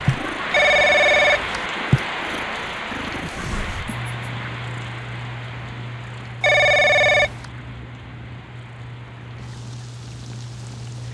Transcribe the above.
(no speech)